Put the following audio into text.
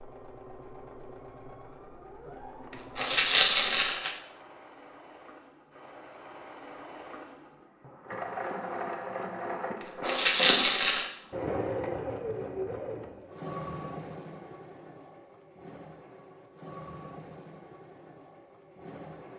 (no speech)